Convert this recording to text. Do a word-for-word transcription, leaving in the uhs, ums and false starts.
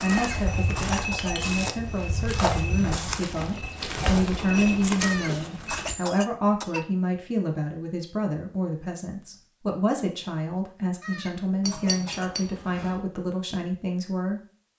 I must have physical exercise and more temporal certainty than this, he thought, and he determined he would know nothing, however awkward he might feel about it with his brother or the peasants. "What was it, child?" asked the gentleman, peering sharply to find out what the little shiny things were.